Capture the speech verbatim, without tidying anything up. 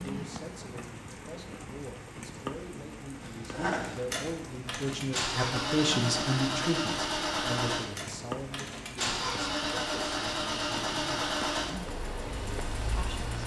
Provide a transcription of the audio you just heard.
They're sensitive to the present war. It's very likely to result in their own unfortunate applications and the treatment of the solemn